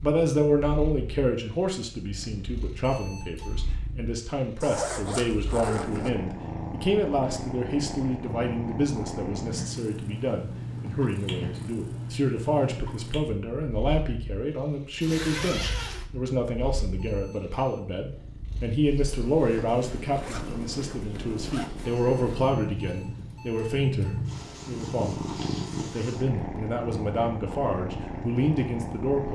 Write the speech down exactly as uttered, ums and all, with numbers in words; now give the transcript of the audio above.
But as there were not only carriage and horses to be seen to, but travelling papers, and as time pressed, for the day was drawing to an end, it came at last to their hastily dividing the business that was necessary to be done, and hurrying away to do it. Monsieur Defarge put this provender and the lamp he carried on the shoemaker's bench. There was nothing else in the garret but a pallet bed, and he and Mister Lorry roused the captain and assisted him to his feet. They were overclouded again. They were fainter. They were gone. They had been, and that was Madame Defarge, who leaned against the door